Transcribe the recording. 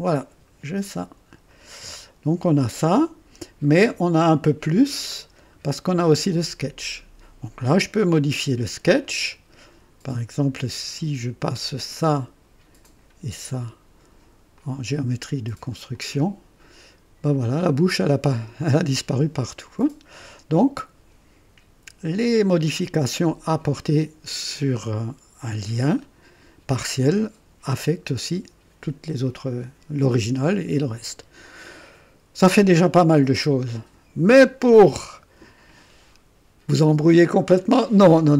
Voilà, j'ai ça. Donc on a ça, mais on a un peu plus, parce qu'on a aussi le sketch. Donc là, je peux modifier le sketch. Par exemple, si je passe ça et ça en géométrie de construction, ben voilà, la bouche, elle a disparu partout. Donc, les modifications apportées sur un lien partiel affectent aussi toutes les autres, l'original et le reste. Ça fait déjà pas mal de choses. Mais pour vous embrouiller complètement, non.